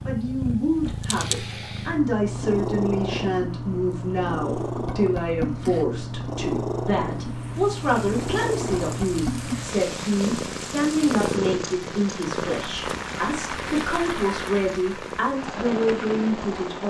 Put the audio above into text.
And you would have it. And I certainly shan't move now, till I am forced to. That was rather clumsy of me, said he, standing up naked in his flesh. As the coat was ready, and the Lord put it on.